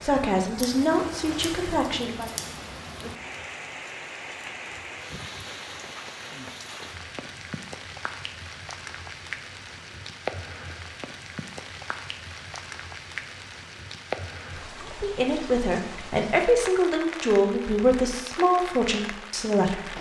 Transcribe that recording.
Sarcasm does not suit your complexion, but... in it with her, and every single little jewel will be worth a small fortune to the letter.